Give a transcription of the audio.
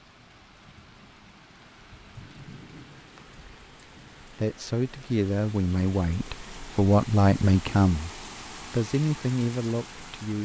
That so together we may wait for what light may come. Does anything ever look to you